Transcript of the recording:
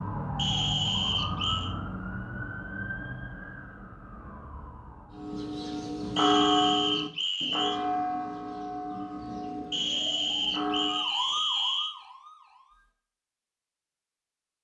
(no speech)